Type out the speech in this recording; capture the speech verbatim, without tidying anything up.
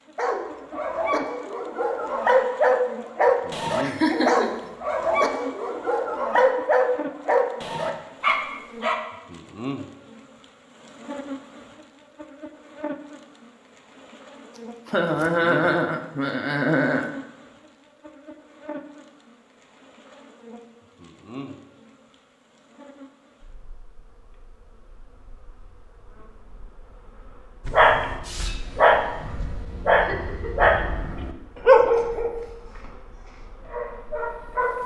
(no speech)